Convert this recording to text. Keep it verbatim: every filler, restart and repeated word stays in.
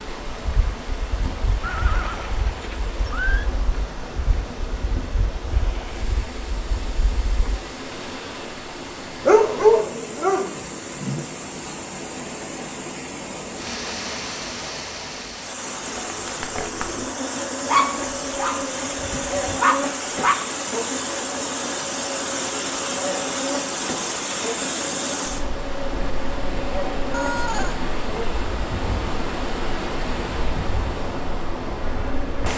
(no speech)